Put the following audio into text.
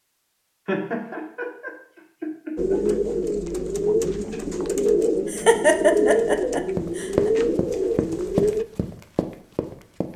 (no speech)